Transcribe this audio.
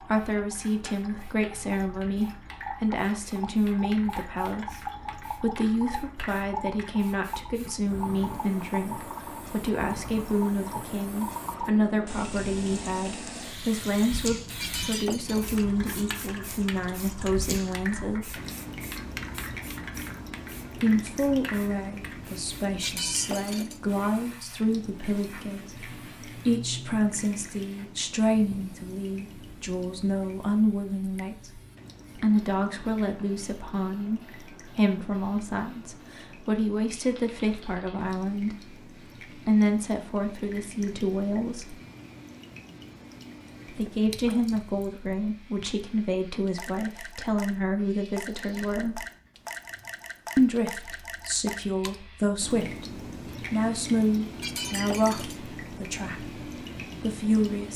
Arthur received him with great ceremony, and asked him to remain at the palace. But the youth replied that he came not to consume meat and drink, but to ask a boon of the king. Another property he had. His lance would produce a wound equal to 9 opposing lances. In full array, the spacious sleigh glides through the pillared gate. Each prancing steed, straining to lead, draws no unwilling mate. And the dogs were let loose upon him from all sides, but he wasted the 5th part of Ireland, and then set forth through the sea to Wales. They gave to him a gold ring, which he conveyed to his wife, telling her who the visitors were. Drift, secure, though swift, now smooth, now rough, the track, the furious